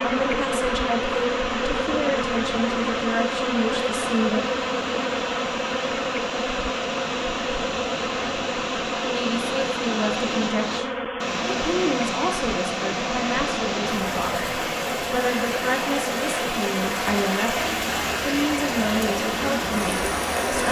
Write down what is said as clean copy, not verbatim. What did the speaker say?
The passage had paid particular attention to the direction in which the sea went. Lady Swiftly left a conjecture. The opinion was also whispered by Master Wilson's daughter. Whether the correctness of this opinion, I know nothing. The means of knowing was withheld from me.